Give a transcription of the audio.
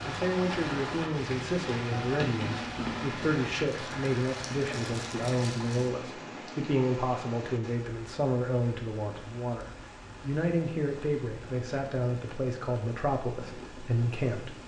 same winter the Athenians in Sicily and Meridian, with 30 ships, made an expedition against the islands of Aeolus, it being impossible to invade them in summer owing to the want of water. Uniting here at daybreak, they sat down at the place called Metropolis and encamped.